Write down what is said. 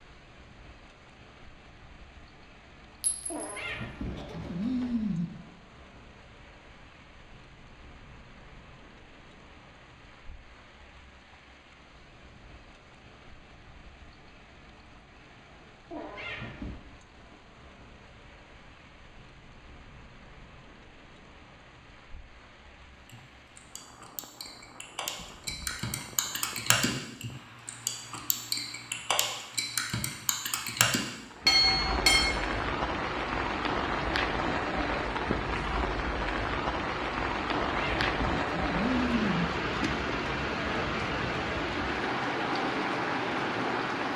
(no speech)